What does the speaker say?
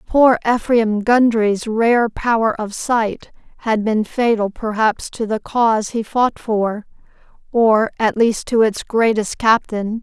Poor Ephraim Gundry's rare power of sight had been fatal perhaps to the cause he fought for, or at least to its greatest captain.